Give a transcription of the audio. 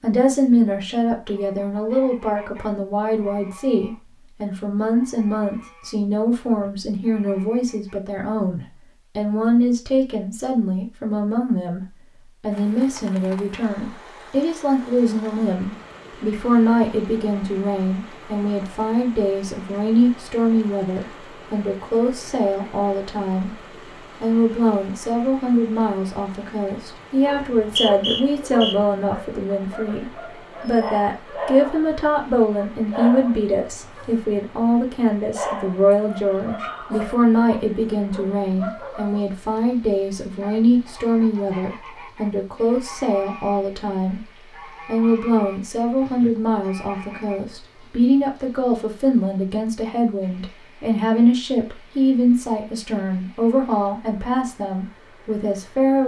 A dozen men are shut up together in a little bark upon the wide, wide sea, and for months and months see no forms and hear no voices but their own, and one is taken suddenly from among them, and they miss him at every turn. It is like losing a limb. Before night it began to rain, and we had 5 days of rainy, stormy weather, under close sail all the time, and were blown several hundred miles off the coast. He afterwards said that we sailed well enough with the wind free, but that give him a taut bowline and he would beat us, if we had all the canvas of the Royal George. Before night it began to rain, and we had 5 days of rainy, stormy weather, under close sail all the time, and were blown several hundred miles off the coast, beating up the Gulf of Finland against a headwind, and having a ship heave in sight astern, overhaul, and pass them, with as fair a